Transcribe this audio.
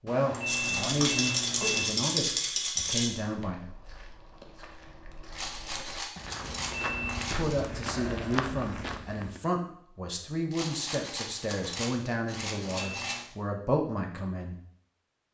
Well, not easy. It was in August. I came down by put up to see the view from, and in front was 3 wooden steps of stairs going down into the water where a boat might come in.